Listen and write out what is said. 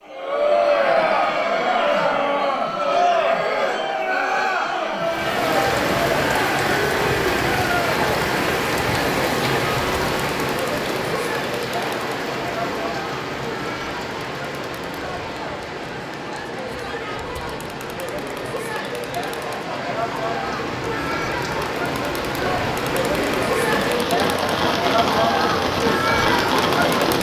(no speech)